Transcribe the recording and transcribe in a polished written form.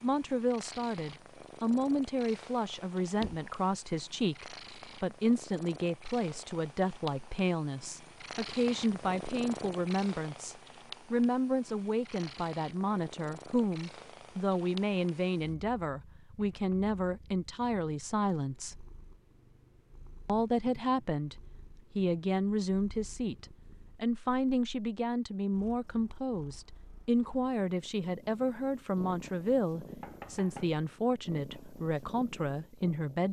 Montraville started. A momentary flush of resentment crossed his cheek, but instantly gave place to a death-like paleness, occasioned by painful remembrance awakened by that monitor whom, though we may in vain endeavor, we can never entirely silence. All that had happened, he again resumed his seat, and finding she began to be more composed, inquired if she had ever heard from Montraville since the unfortunate rencontre in her bedroom.